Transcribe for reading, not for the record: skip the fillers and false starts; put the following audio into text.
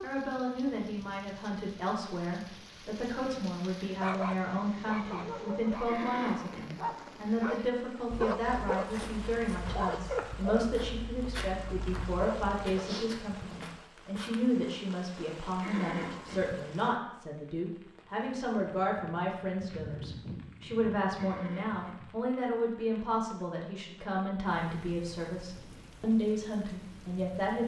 Arabella knew that he might have hunted elsewhere, that the Cottesmore would be out in their own country, within 12 miles of him, and that the difficulty of that ride would be very much less. The most that she could expect would be 4 or 5 days of his company, and she knew that she must be upon her mettle. Certainly not, said the Duke, having some regard for my friend's donors. She would have asked Morton now, only that it would be impossible that he should come in time to be of service. 1 day's hunting, and yet that had